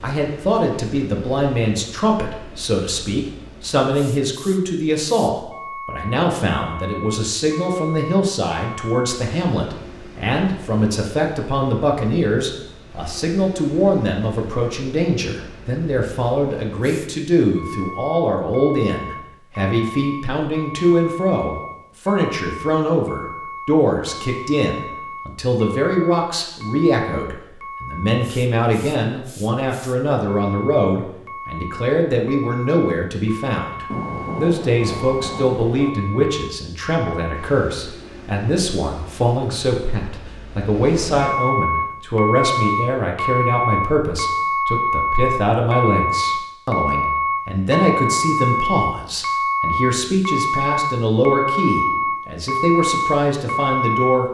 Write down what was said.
I had thought it to be the blind man's trumpet, so to speak, summoning his crew to the assault, but I now found that it was a signal from the hillside towards the hamlet, and, from its effect upon the buccaneers, a signal to warn them of approaching danger. Then there followed a great to-do through all our old inn, heavy feet pounding to and fro, furniture thrown over, doors kicked in, until the very rocks re-echoed, and the men came out again, one after another on the road, and declared that we were nowhere to be found. Those days folks still believed in witches and trembled at a curse, and this one, falling so pat, like a wayside omen, to arrest me ere I carried out my purpose, took the pith out of my legs, following, and then I could see them pause, and hear speeches passed in a lower key, as if they were surprised to find the door